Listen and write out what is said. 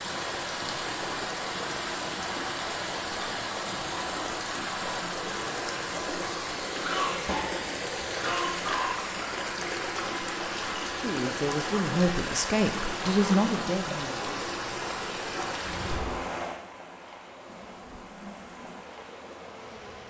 There was little hope of escape. It is not a dead end.